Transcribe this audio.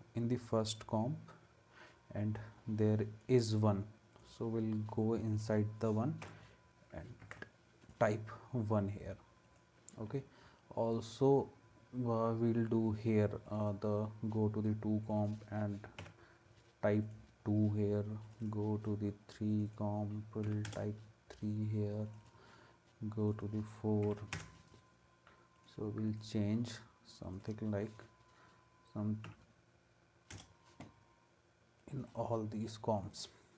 in the first comp and there is 1, so we'll go inside the 1 and type 1 here. Okay, also we'll do here go to the 2 comp and type 2 here, go to the 3 comp, we'll type 3 here, go to the 4, so we'll change something like some in all these comps.